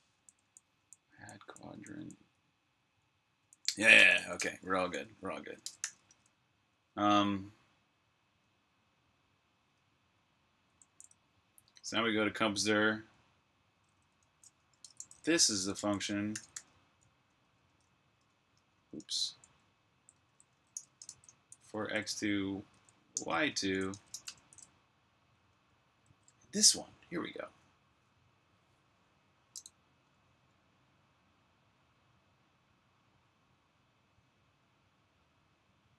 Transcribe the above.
Add quadrant. Yeah, okay, we're all good. We're all good. So now we go to Composer. This is the function. Oops. For x2, y2. This one. Here we go.